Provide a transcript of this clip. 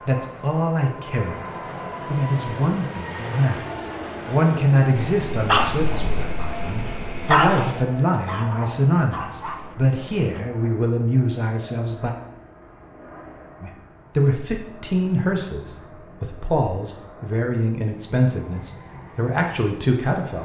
That's all I care about. But that is one thing that matters. One cannot exist on the surface without lying, for life and lying are synonymous. But here we will amuse ourselves by... There were 15 hearses, with Paul's varying inexpensiveness. There were actually 2 catafalques.